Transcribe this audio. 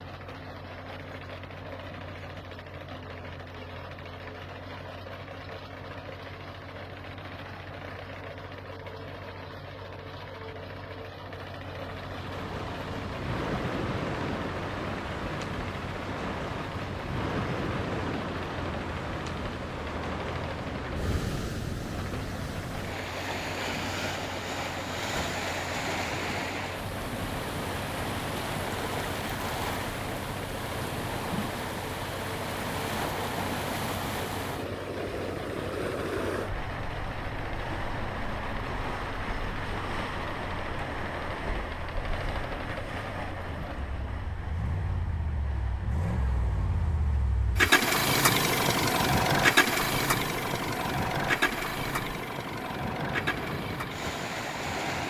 (no speech)